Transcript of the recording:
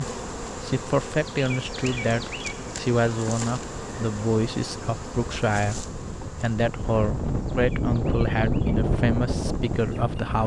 She perfectly understood that she was one of the voices of Brookshire, and that her great-uncle had been a famous Speaker of the House.